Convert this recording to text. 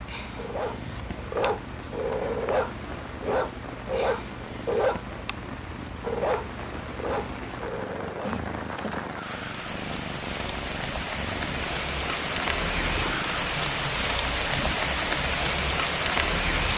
(no speech)